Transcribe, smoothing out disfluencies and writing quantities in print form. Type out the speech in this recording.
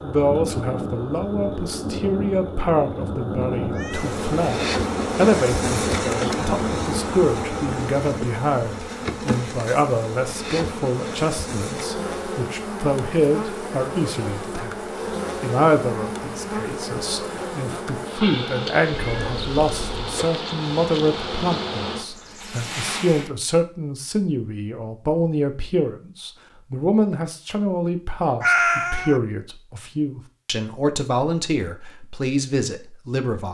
They also have the lower posterior part of the body to flash, elevating the top of the skirt being gathered behind, and by other less skillful adjustments, which though hid are easily detected. In either of these cases, if the foot and ankle have lost a certain moderate plumpness and assumed a certain sinewy or bony appearance, the woman has generally passed the period of youth. Or to volunteer, please visit LibriVox.